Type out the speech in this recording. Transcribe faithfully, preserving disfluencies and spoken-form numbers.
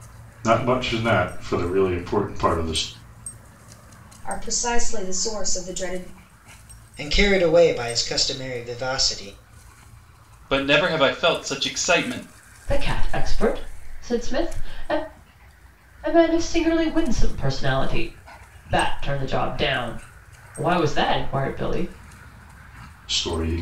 Not much in that for the really important part of this. Are precisely the source of the dreaded... And carried away by his customary vivacity. But never have I felt such excitement. The cat expert, said Smith. A, a man of singularly winsome personality. Bat turned the job down. Why was that? Inquired Billy. Story